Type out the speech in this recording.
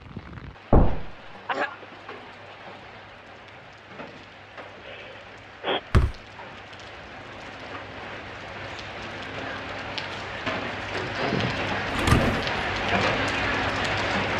(no speech)